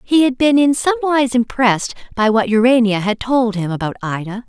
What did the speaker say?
He had been in some wise impressed by what Urania had told him about Ida.